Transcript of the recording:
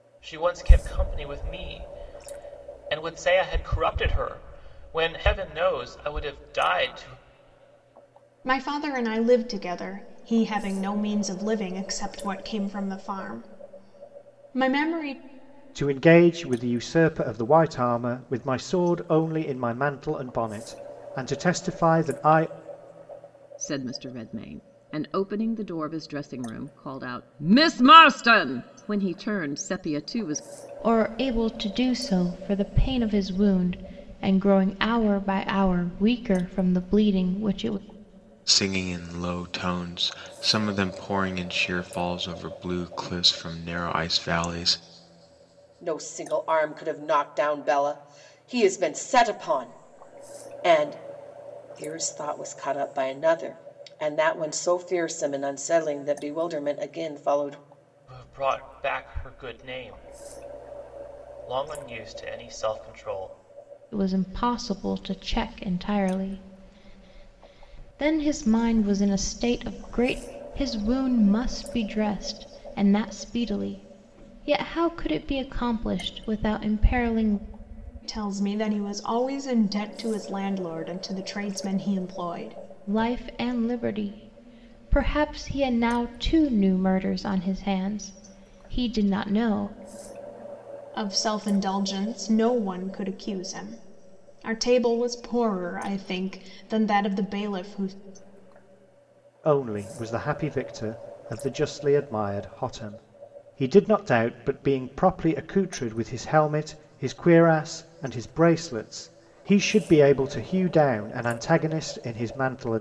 She once kept company with me, and would say I had corrupted her, when, heaven knows, I would have died to... My father and I lived together, he having no means of living except what came from the farm. My memory... To engage with the usurper of the white armour, with my sword only in my mantle and bonnet, and to testify that I... said Mr. Redmain, and opening the door of his dressing-room, called out, "Miss Marston!" When he turned, Sepia too was... or able to do so for the pain of his wound, and growing hour by hour weaker from the bleeding which it was... Singing in low tones, some of them pouring in sheer falls over blue cliffs from narrow ice valleys. No single arm could have knocked down Bella. He has been set upon. And here his thought was caught up by another, and that one so fearsome and unsettling that bewilderment again followed. Brought back her good name, long unused to any self-control. It was impossible to check entirely. Then his mind was in a state of great... His wound must be dressed, and that speedily. Yet how could it be accomplished without imperiling... Tells me that he was always in debt to his landlord and to the tradesmen he employed. Life and liberty. Perhaps he had now 2 new murders on his hands. He did not know. Of self-indulgence no one could accuse him. Our table was poorer, I think, than that of the bailiff who... Only was the happy victor of the justly admired Hotton. He did not doubt but being properly accoutred with his helmet, his cuirass, and his bracelets, he should be able to hew down an antagonist in his mantle